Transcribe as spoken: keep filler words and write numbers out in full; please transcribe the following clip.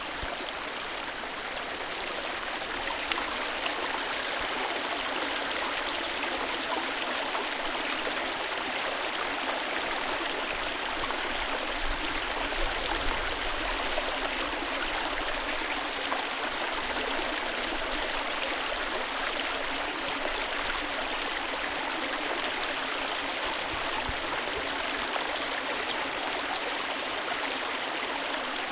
(no speech)